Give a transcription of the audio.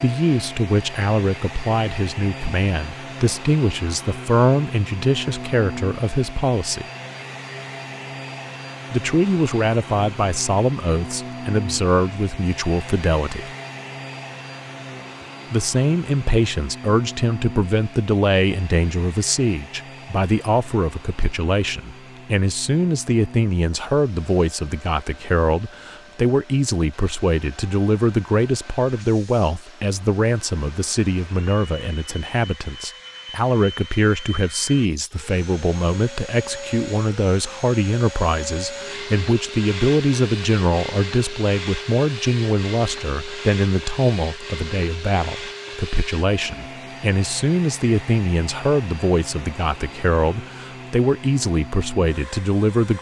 The ease to which Alaric applied his new command distinguishes the firm and judicious character of his policy. The treaty was ratified by solemn oaths and observed with mutual fidelity. The same impatience urged him to prevent the delay and danger of a siege by the offer of a capitulation, and as soon as the Athenians heard the voice of the Gothic herald, they were easily persuaded to deliver the greatest part of their wealth as the ransom of the city of Minerva and its inhabitants. Alaric appears to have seized the favorable moment to execute one of those hardy enterprises in which the abilities of a general are displayed with more genuine luster than in the tumult of a day of battle, capitulation. And as soon as the Athenians heard the voice of the Gothic herald, they were easily persuaded to deliver the